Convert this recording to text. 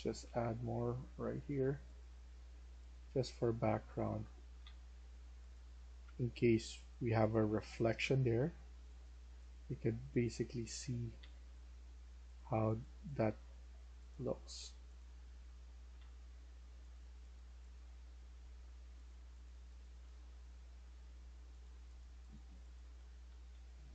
just add more right here just for background in case we have a reflection there. You could basically see how that looks.